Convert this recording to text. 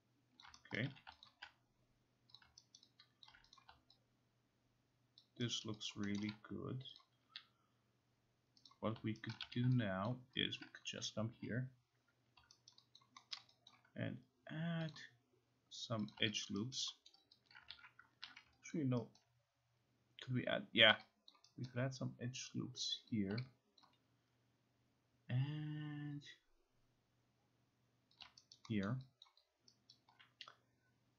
Okay. This looks really good. What we could do now is we could just come here and add some edge loops. Actually, no. Could we add? Yeah, we could add some edge loops here. And here.